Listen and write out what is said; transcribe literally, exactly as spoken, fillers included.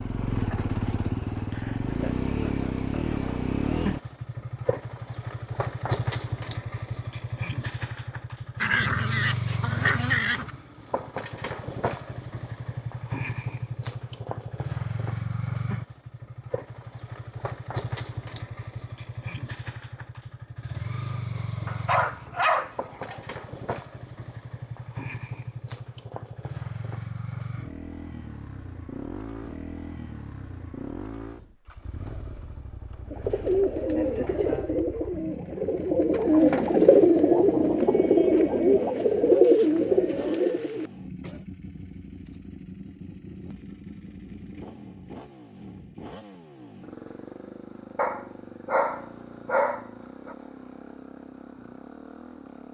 (no speech)